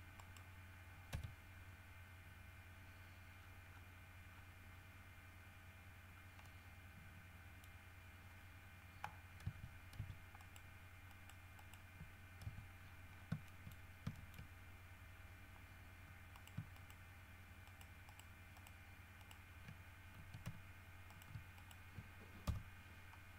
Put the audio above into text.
(no speech)